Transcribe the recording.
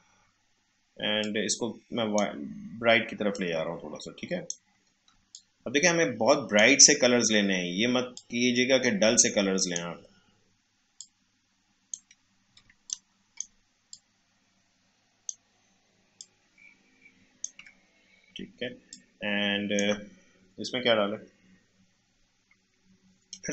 And इसको मैं bright की तरफ ले जा रहा हूँ थोड़ा सा, ठीक है। अब देखिए हमें बहुत ब्राइट से कलर्स लेने हैं, ये मत कीजिएगा कि डल से कलर्स लें आप। ठीक है, एंड इसमें क्या डालें,